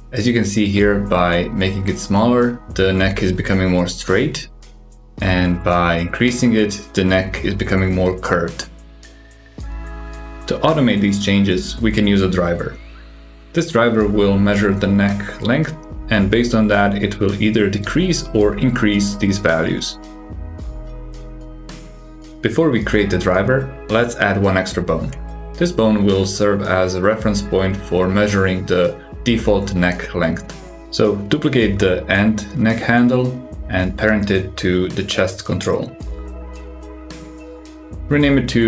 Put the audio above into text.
As you can see here, by making it smaller, the neck is becoming more straight, and by increasing it, the neck is becoming more curved. To automate these changes, we can use a driver. This driver will measure the neck length, and based on that, it will either decrease or increase these values. Before we create the driver, let's add one extra bone. This bone will serve as a reference point for measuring the default neck length. So duplicate the end neck handle and parent it to the chest control. Rename it to